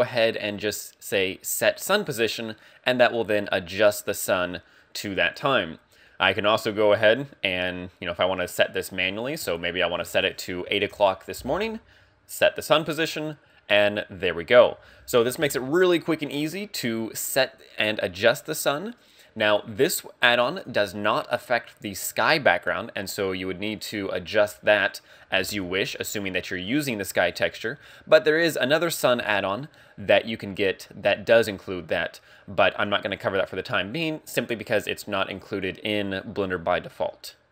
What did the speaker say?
ahead and just say set sun position, and that will then adjust the sun to that time. I can also go ahead and, if I want to set this manually, so maybe I want to set it to 8 o'clock this morning, set the sun position, and there we go. So this makes it really quick and easy to set and adjust the sun. Now, this add-on does not affect the sky background, and so you would need to adjust that as you wish, assuming that you're using the sky texture. But there is another sun add-on that you can get that does include that, but I'm not going to cover that for the time being, simply because it's not included in Blender by default.